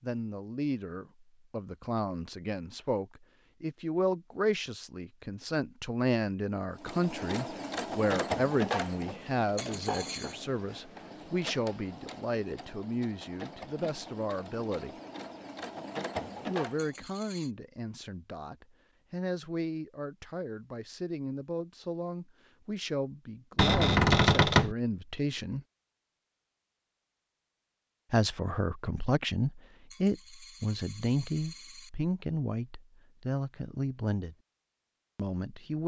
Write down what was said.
Then the leader of the clowns again spoke. "If you will graciously consent to land in our country, where everything we have is at your service, we shall be delighted to amuse you to the best of our ability." "You are very kind," answered Dot, "and as we are tired by sitting in the boat so long, we shall be glad to accept your invitation." As for her complexion, it was a dainty pink and white, delicately blended. The moment he